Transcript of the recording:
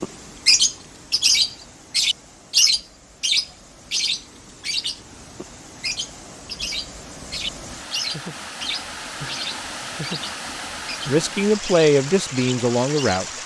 Risking the play of disc beams along the route,